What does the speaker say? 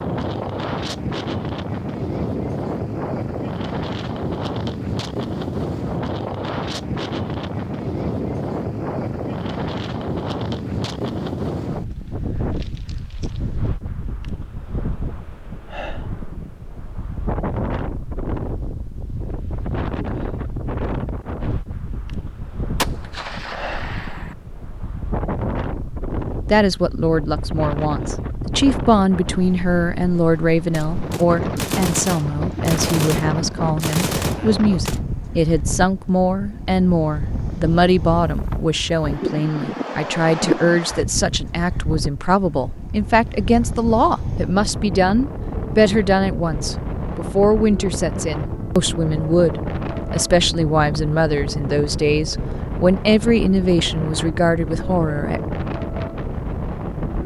That is what Lord Luxmore wants. The chief bond between her and Lord Ravenel, or Anselmo, as he would have us call him, was music. It had sunk more and more. The muddy bottom was showing plainly. I tried to urge that such an act was improbable, in fact against the law. It must be done, better done at once, before winter sets in. Most women would, especially wives and mothers in those days, when every innovation was regarded with horror